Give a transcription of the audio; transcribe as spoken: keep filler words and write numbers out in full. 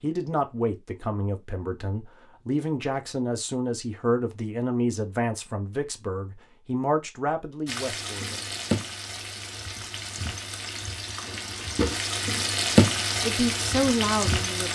He did not wait the coming of Pemberton. Leaving Jackson as soon as he heard of the enemy's advance from Vicksburg, he marched rapidly westward. It beat so loud when we were